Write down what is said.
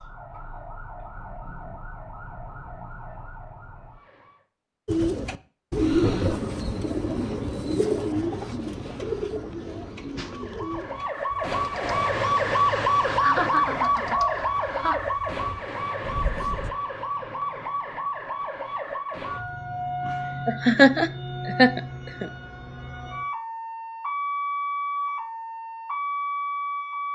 (no speech)